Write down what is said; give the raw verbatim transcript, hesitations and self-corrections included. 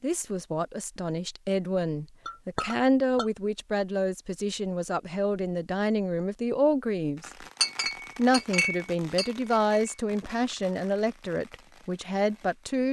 This was what astonished Edwin, the candour with which Bradlaugh's position was upheld in the dining room of the Orgreaves. Nothing could have been better devised to impassion an electorate which had but two